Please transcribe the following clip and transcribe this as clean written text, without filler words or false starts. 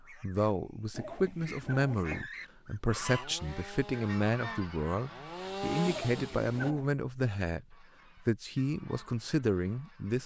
though with a quickness of memory and perception befitting a man of the world, he indicated by a movement of the head that he was considering this